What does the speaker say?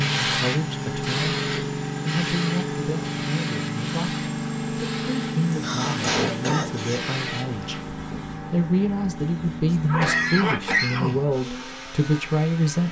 Durante a tarde, we had been walking about together in the park. The three famous hobbits had learned to their old age. They realized that it would be the most foolish thing in the world to betray resentment